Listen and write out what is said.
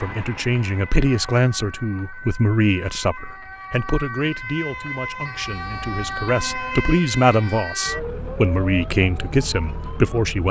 from interchanging a piteous glance or two with Marie at supper, and put a great deal too much unction into his caress to please Madame Voss when Marie came to kiss him before she went